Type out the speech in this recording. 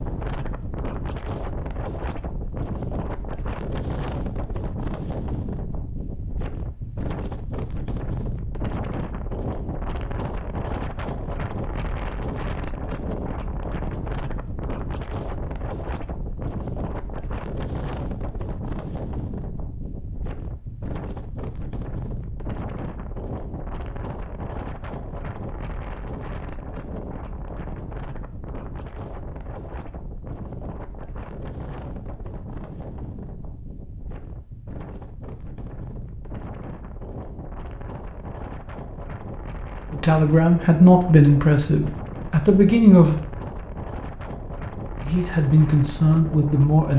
The telegram had not been impressive. At the beginning of it had been concerned with the more